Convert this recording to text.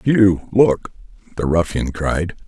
"You, look!" the ruffian cried.